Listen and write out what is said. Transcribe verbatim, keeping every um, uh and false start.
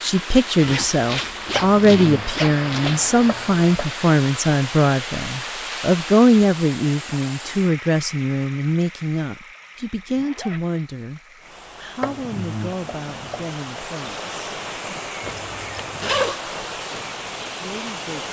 She pictured herself already appearing in some fine performance on Broadway, of going every evening to her dressing room and making up. She began to wonder how one would go about getting things. Lady Gates